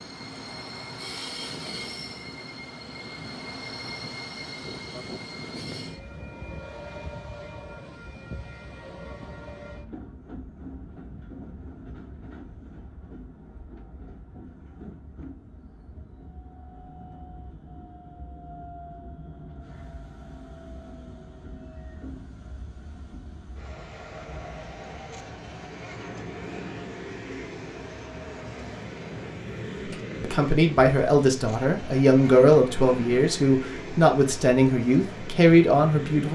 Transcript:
Accompanied by her eldest daughter, a young girl of 12 years who, notwithstanding her youth, carried on her beautiful